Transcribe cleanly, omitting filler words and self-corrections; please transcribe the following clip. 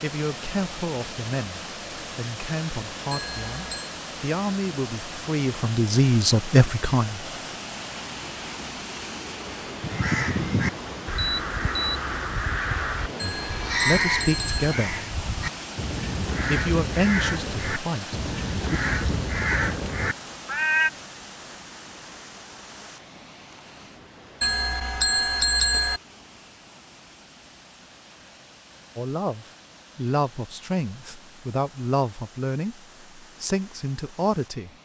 If you are careful of the men, then camp on hard ground, the army will be free from disease of every kind. Let us speak together. If you are anxious to fight, or love of strength without love of learning, sinks into oddity.